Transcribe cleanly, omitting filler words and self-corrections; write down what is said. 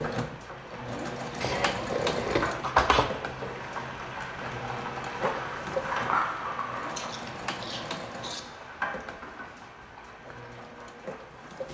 (no speech)